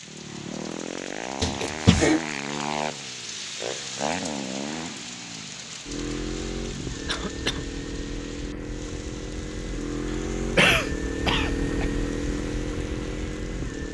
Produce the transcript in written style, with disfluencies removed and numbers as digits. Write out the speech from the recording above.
(no speech)